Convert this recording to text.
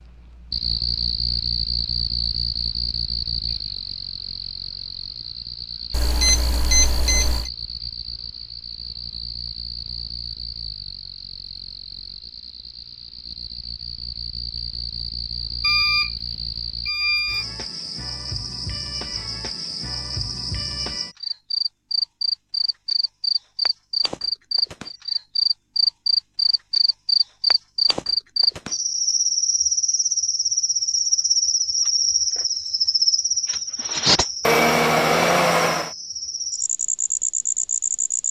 (no speech)